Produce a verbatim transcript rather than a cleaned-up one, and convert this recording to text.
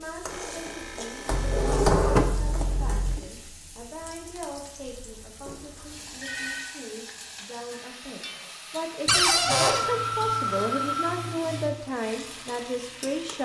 But it is not possible. He did not know at that time that his free shop